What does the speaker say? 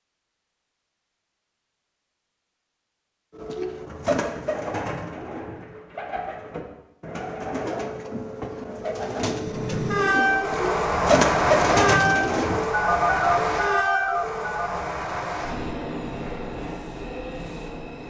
(no speech)